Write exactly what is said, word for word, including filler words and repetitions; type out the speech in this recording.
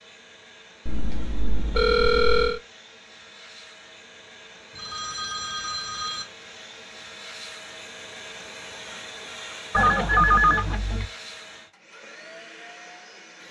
(no speech)